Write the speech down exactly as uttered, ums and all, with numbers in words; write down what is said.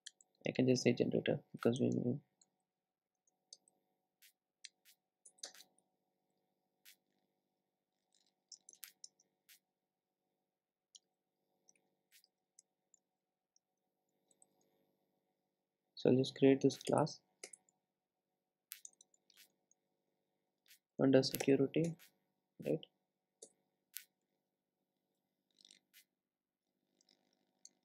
I can just say generator because we will so I'll just create this class. Under security, right?